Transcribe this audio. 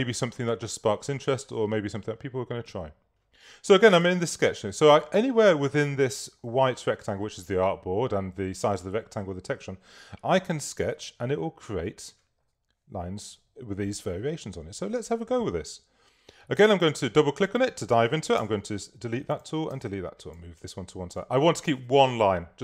maybe something that just sparks interest, or maybe something that people are going to try. So again, I'm in this sketch now. So anywhere within this white rectangle, which is the artboard and the size of the rectangle with the text on, I can sketch and it will create lines with these variations on it. So let's have a go with this. Again, I'm going to double click on it to dive into it. I'm going to delete that tool and delete that tool. Move this one to one side. I want to keep one line.